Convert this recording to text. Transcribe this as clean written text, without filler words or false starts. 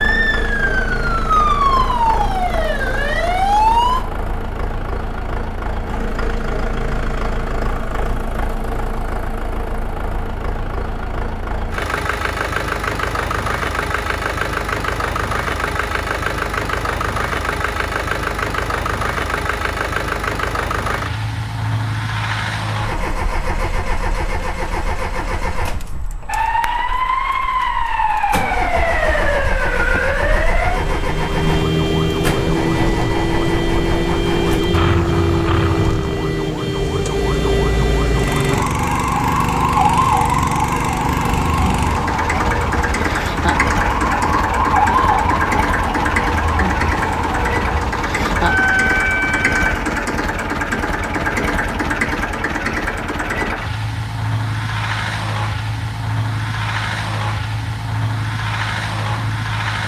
(no speech)